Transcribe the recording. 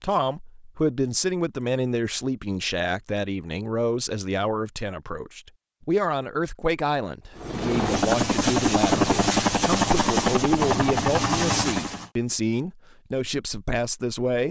Tom, who had been sitting with the men in their sleeping shack that evening, rose as the hour of 10 approached. "We are on Earthquake Island," he gave the longitude and latitude. "Come quickly, or we will be engulfed in the sea." "Been seen? No ships have passed this way?"